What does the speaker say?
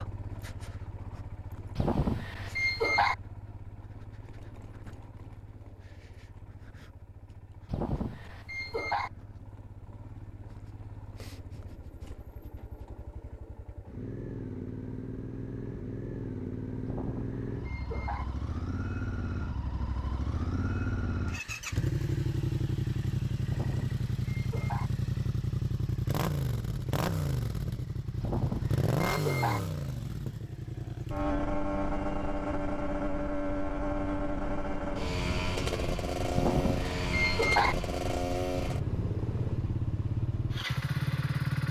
(no speech)